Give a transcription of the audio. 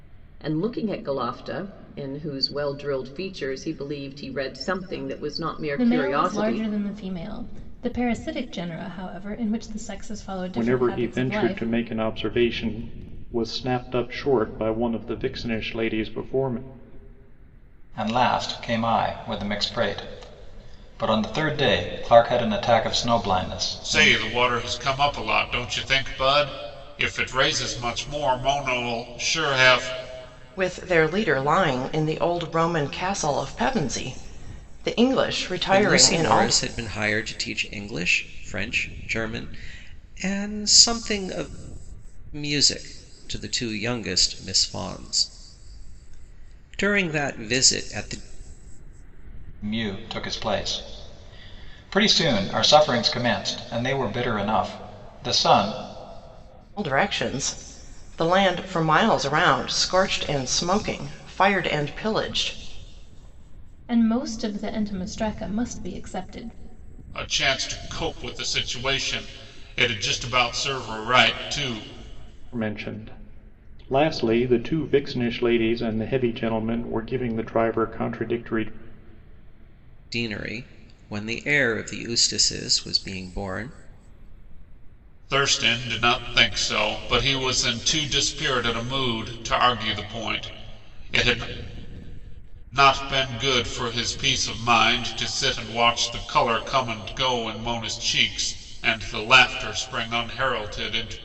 And looking at Galofta, in whose well-drilled features he believed he read something that was not mere curiosity. The male is larger than the female. The parasitic genera, however, in which the sexes follow different habits of life. Whenever he ventured to make an observation, was snapped up short by one of the vixenish ladies before me. And last came I, with the mixed prate. But on the third day, Clark had an attack of snow blindness. Say, the water has come up a lot, don't you think, Bud? If it raises much more, Mona'll sure have... With their leader lying in the old Roman castle of Pevensey, the English retiring in all... Lucy Morris had been hired to teach English, French, German, and something of music to the two youngest Miss Fawns. During that visit at the... Mew took his place. Pretty soon our sufferings commenced, and they were bitter enough. The sun... all directions. The land for miles around, scorched and smoking, fired and pillaged. And most of the Entomostraca must be accepted. A chance to cope with the situation. It'd just about serve her right, too. Mentioned. Lastly, the two vixenish ladies and the heavy gentleman were giving the driver contradictory scenery when the heir of the Eustaces was being born. Thurston did not think so, but he was in too dispirited a mood to argue the point. It had not been good for his peace of mind to sit and watch the color come and go in Mona's cheeks, and the laughter spring unheralded into